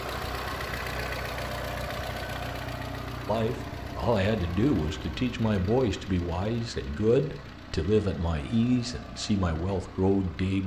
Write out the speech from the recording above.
Life, all I had to do was to teach my boys to be wise and good, to live at my ease and see my wealth grow day